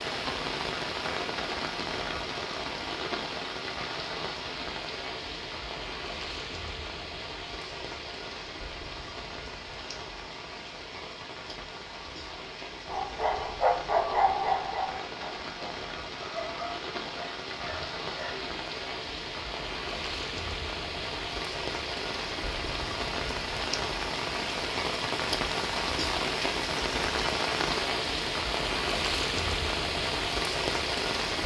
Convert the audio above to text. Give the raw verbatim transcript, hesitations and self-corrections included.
(no speech)